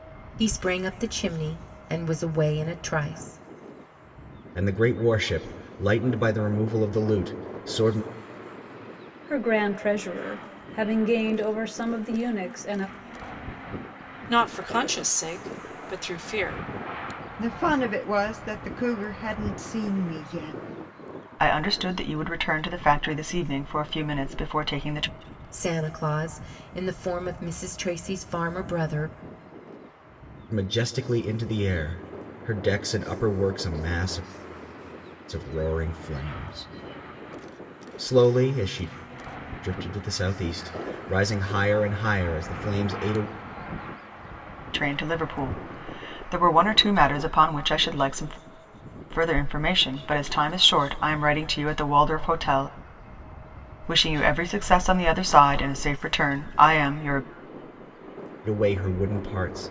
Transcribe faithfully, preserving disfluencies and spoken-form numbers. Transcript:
He sprang up the chimney and was away in a trice. And the great warship, lightened by the removal of the loot, soared. Her grand treasurer, having gained over some of the eunuchs and a... Not for conscience sake, but through fear. The fun of it was that the cougar hadn't seen me yet. I understood that you would return to the factory this evening for a few minutes before taking the... Santa Claus, in the form of Missus Tracy's farmer brother, majestically into the air, her decks and upper works a mass of, of roaring flames. Slowly, as she drifted to the southeast, rising higher and higher as the flames ate away. Train to Liverpool. There were one or two matters upon which I should like some further information, but as time is short, I am writing to you at the Waldorf Hotel. Wishing you every success on the other side and a safe return, I am your... away her wooden parts,